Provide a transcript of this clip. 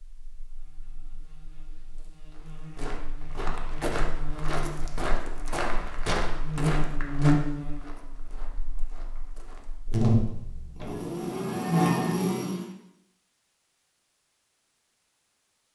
(no speech)